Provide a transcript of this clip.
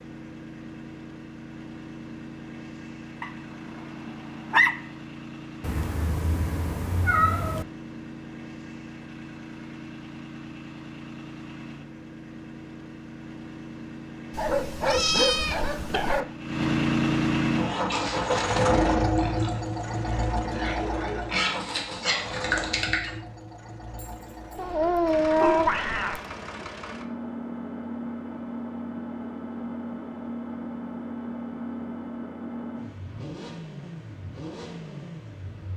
(no speech)